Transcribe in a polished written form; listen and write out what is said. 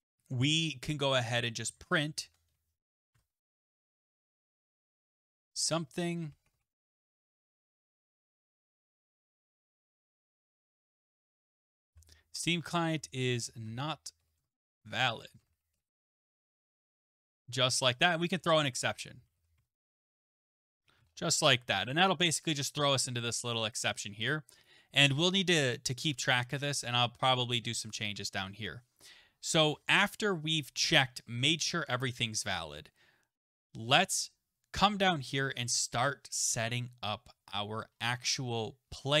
we can go ahead and just print something Steam client is not valid. Just like that. We can throw an exception. Just like that. And that'll basically just throw us into this little exception here. And we'll need to keep track of this, and I'll probably do some changes down here. So after we've checked, made sure everything's valid, let's come down here and start setting up our actual play